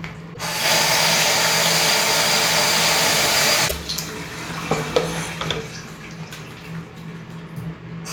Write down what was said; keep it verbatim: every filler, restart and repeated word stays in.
(no speech)